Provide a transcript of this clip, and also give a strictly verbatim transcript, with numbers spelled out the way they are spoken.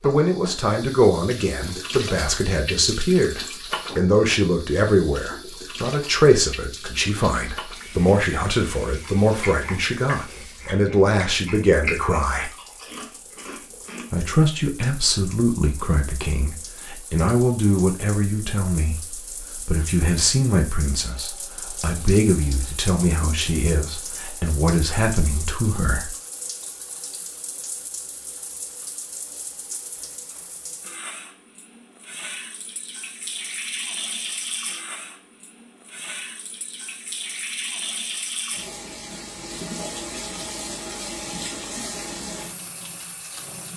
But when it was time to go on again, the basket had disappeared, and though she looked everywhere, not a trace of it could she find. The more she hunted for it, the more frightened she got, and at last she began to cry. "I trust you absolutely," cried the king, "and I will do whatever you tell me. But if you have seen my princess, I beg of you to tell me how she is and what is happening to her."